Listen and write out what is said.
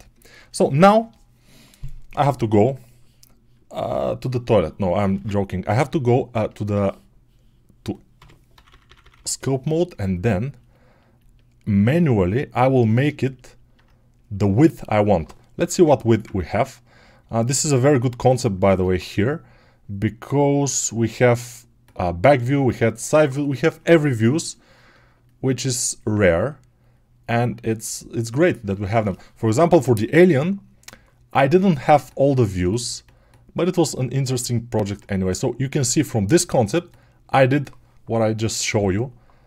So now I have to go to the toilet. No, I'm joking. I have to go to scope mode, and then manually I will make it the width I want. Let's see what width we have. This is a very good concept, by the way, here, because we have back view, we have side view, we have every views, which is rare, and it's great that we have them. For example, for the alien, I didn't have all the views, but it was an interesting project anyway. So you can see from this concept, I did what I just show you.